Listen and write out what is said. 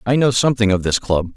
I know something of this club.